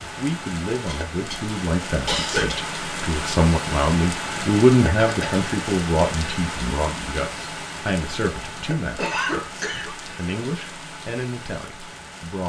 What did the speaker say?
We could live on good food like that, he said to it somewhat loudly. We wouldn't have the country full of rotten teeth and rotten guts. I am a servant of 2 masters, an English and an Italian.